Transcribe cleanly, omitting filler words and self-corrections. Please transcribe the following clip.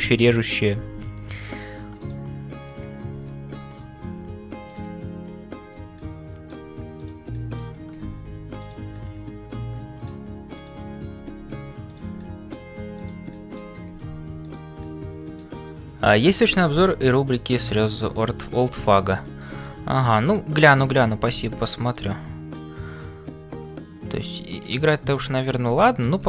режущие. Есть точный обзор и рубрики слезы олдфага. Ага, ну гляну, спасибо, посмотрю. То есть играть-то уж, наверное, ладно, ну